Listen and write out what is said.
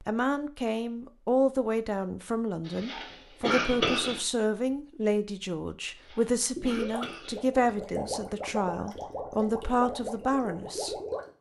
A man came all the way down from London for the purpose of serving Lady George with a subpoena to give evidence at the trial on the part of the Baroness.